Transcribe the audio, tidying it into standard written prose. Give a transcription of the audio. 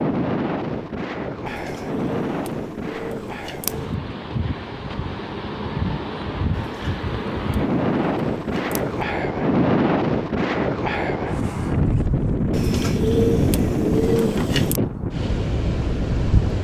(no speech)